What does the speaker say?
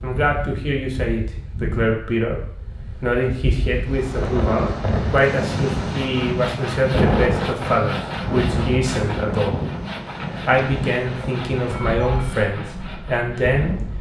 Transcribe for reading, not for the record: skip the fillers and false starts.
I'm glad to hear you say it, declared Peter, nodding his head with approval, quite as if he was himself the best of fathers, which he isn't at all. I began thinking of my own friends, and then